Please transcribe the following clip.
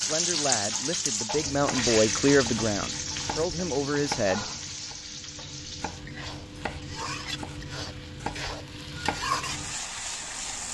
slender lad lifted the big mountain boy clear of the ground, hurled him over his head,